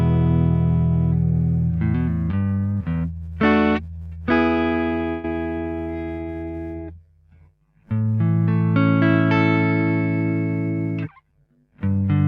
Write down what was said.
(no speech)